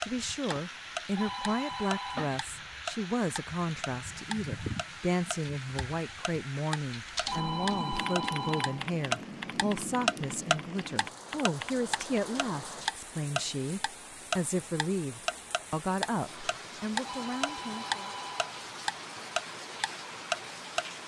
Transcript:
To be sure, in her quiet black dress, she was a contrast to Edith, dancing in her white crepe mourning and long floating golden hair, all softness and glitter. "Oh, here is tea at last," exclaimed she, as if relieved. I got up and looked around him.